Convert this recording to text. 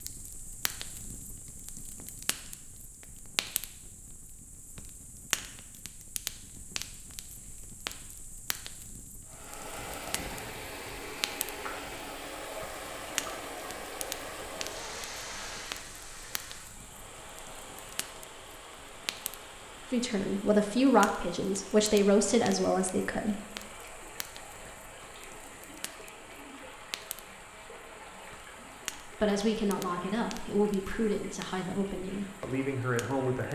Returned with a few rock pigeons, which they roasted as well as they could. But as we cannot lock it up, it will be prudent to hide the opening. Leaving her at home with the